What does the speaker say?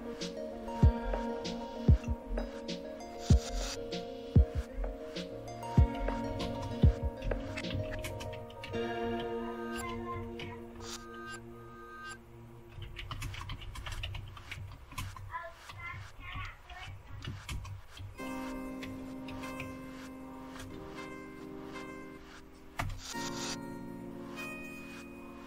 (no speech)